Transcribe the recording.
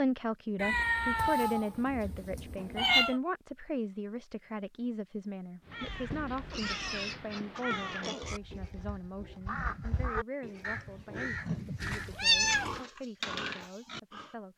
in Calcutta, who courted and admired the rich banker, had been wont to praise the aristocratic ease of his manner, which was not often disturbed by any vulgar demonstration of his own emotions, and very rarely ruffled by any sympathy with the joys or pity for the sorrows of his fellow